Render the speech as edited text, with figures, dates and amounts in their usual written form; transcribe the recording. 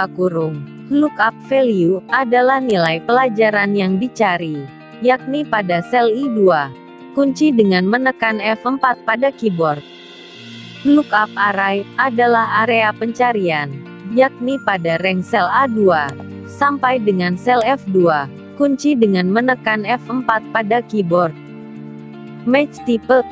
Lookup value adalah nilai pelajaran yang dicari, yakni pada sel I2. Kunci dengan menekan F4 pada keyboard. Lookup array adalah area pencarian, yakni pada rank sel A2 sampai dengan sel F2. Kunci dengan menekan F4 pada keyboard. Match type